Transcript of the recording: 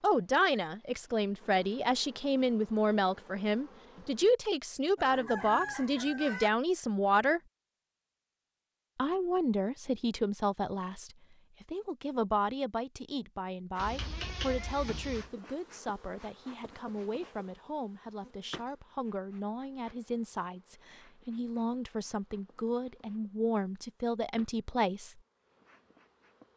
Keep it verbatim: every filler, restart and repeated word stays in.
"Oh, Dinah," exclaimed Freddie as she came in with more milk for him. "Did you take Snoop out of the box and did you give Downy some water?" "I wonder," said he to himself at last, "if they will give a body a bite to eat by and by." For to tell the truth, the good supper that he had come away from at home had left a sharp hunger gnawing at his insides, and he longed for something good and warm to fill the empty place.